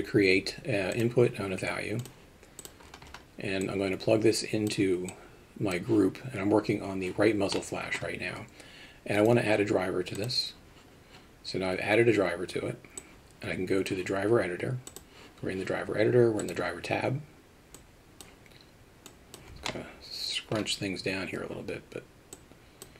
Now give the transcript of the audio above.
create input on a value, and I'm going to plug this into my group, and I'm working on the right muzzle flash right now, and I want to add a driver to this. So now I've added a driver to it, and I can go to the driver editor. We're in the driver editor, we're in the driver tab. Kind of scrunch things down here a little bit, but